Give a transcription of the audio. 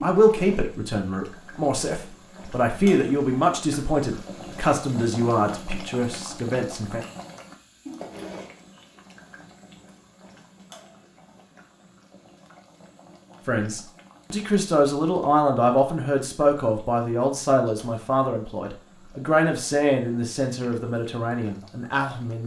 "I will keep it," returned Morcerf, "but I fear that you'll be much disappointed, accustomed as you are to picturesque events and facts." Friends, Monte Cristo is a little island I've often heard spoke of by the old sailors my father employed. A grain of sand in the centre of the Mediterranean, an atom in